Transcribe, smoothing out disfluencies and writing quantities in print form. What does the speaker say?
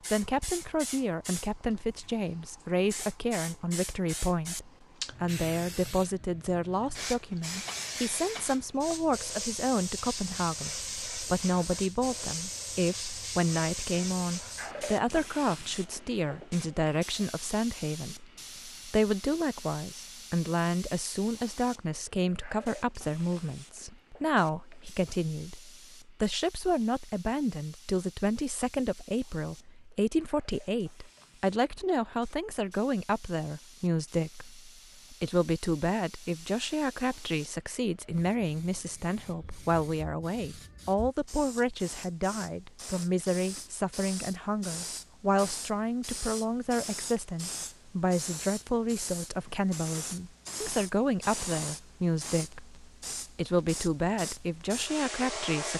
Then Captain Crozier and Captain Fitzjames raised a cairn on Victory Point, and there deposited their last document. He sent some small works of his own to Copenhagen, but nobody bought them. If, when night came on, the other craft should steer in the direction of Sandhaven, they would do likewise, and land as soon as darkness came to cover up their movements. Now, he continued, the ships were not abandoned till the 22nd of April, 1848. I'd like to know how things are going up there, mused Dick. It will be too bad if Josiah Crabtree succeeds in marrying Mrs. Stanhope while we are away. All the poor wretches had died from misery, suffering, and hunger, whilst trying to prolong their existence by the dreadful resort of cannibalism. Things are going up there, mused Dick. It will be too bad if Josiah Crabtree